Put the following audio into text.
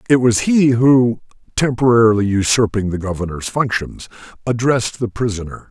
It was he who, temporarily usurping the governor's functions, addressed the prisoner.